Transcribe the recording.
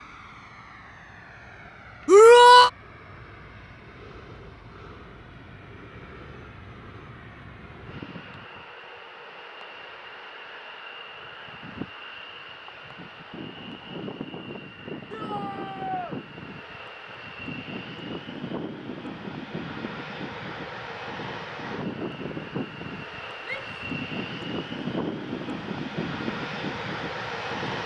(no speech)